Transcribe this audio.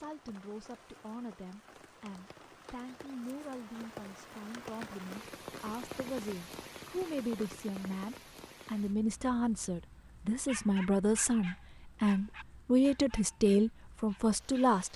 Sultan rose up to honor them and, thanking Nur al-Din for his kind compliment, asked the Wazir, "Who may be this young man?" And the minister answered, "This is my brother's son," and related his tale from first to last.